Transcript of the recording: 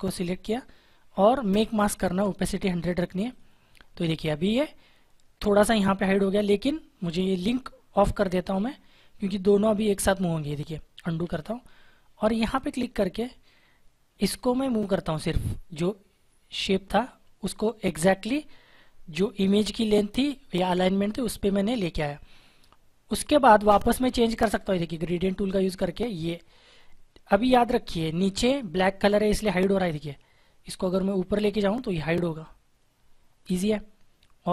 को सिलेक्ट किया और मेक मास्क करना, ओपेसिटी 100 रखनी है। तो देखिए अभी ये थोड़ा सा यहाँ पे हाइड हो गया, लेकिन मुझे ये लिंक ऑफ कर देता हूँ मैं, क्योंकि दोनों अभी एक साथ मूव होंगे। देखिए अंडू करता हूँ और यहाँ पे क्लिक करके इसको मैं मूव करता हूँ, सिर्फ जो शेप था उसको एग्जैक्टली जो इमेज की लेंथ थी या अलाइनमेंट थी उस पर मैंने लेके आया। उसके बाद वापस मैं चेंज कर सकता हूँ। देखिए ग्रेडियंट टूल का यूज करके ये अभी याद रखिए नीचे ब्लैक कलर है इसलिए हाइड हो रहा है। देखिए इसको अगर मैं ऊपर लेके जाऊं तो ये हाइड होगा, इजी है।